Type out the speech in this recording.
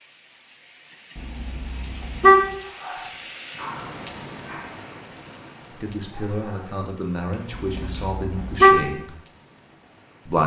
The despair on account of the marriage which he saw beneath the shade.